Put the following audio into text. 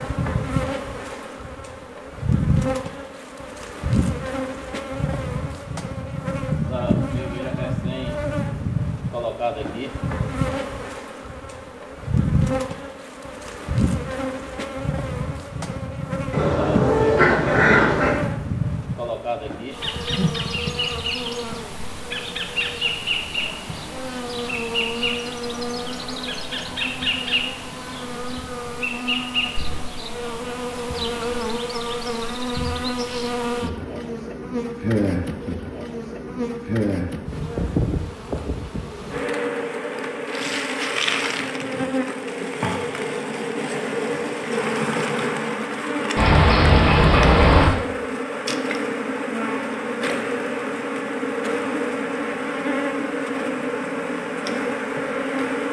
Colocado aqui. Colocado aqui.